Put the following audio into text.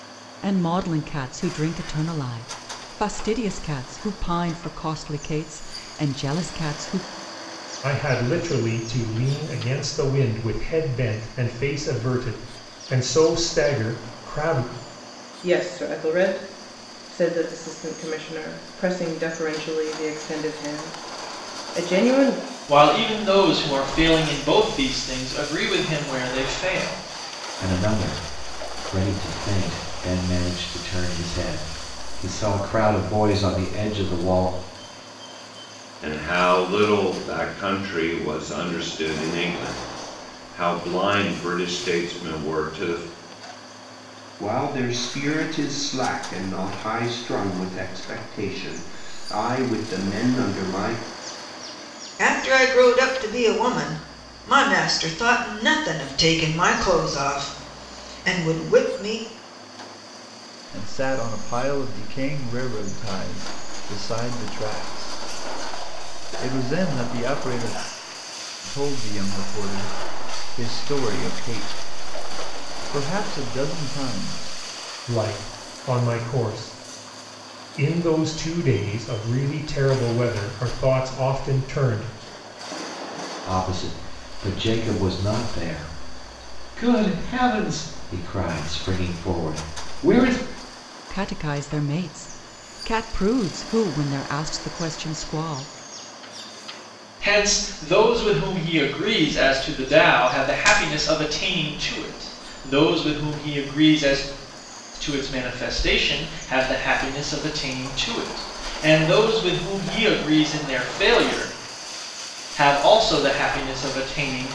And maudlin cats who drink eternal lie, fastidious cats who pine for costly cates, and jealous cats who... I had literally to lean against the wind with head bent and face averted, and so stagger, crab... Yes, Sir Ethelred, said the Assistant Commissioner, pressing deferentially the extended hand. A genuine... While even those who are failing in both these things agree with him where they fail. And another, ready to faint, then managed to turn his head. He saw a crowd of boys on the edge of the wall. And how little that country was understood in England. How blind British statesmen were to the... While their spirit is slack and not high-strung with expectation, I with the men under my... After I growed up to be a woman, my master thought nothing of taking my clothes off, and would whip me. And sat on a pile of decaying railroad ties beside the tracks. It was then that the operator told the young reporter his story of hate. Perhaps a dozen times. Life on my course. In those 2 days of really terrible weather, our thoughts often turned opposite, but Jacob was not there. Good heavens, he cried, springing forward. Where is... Catechize their mates. Cat prudes who, when they're asked the question, squall. Hence, those with whom he agrees as to the Tao have the happiness of attaining to it. Those with whom he agrees as to its manifestation have the happiness of attaining to it. And those with whom he agrees in their failure have also the happiness of attaining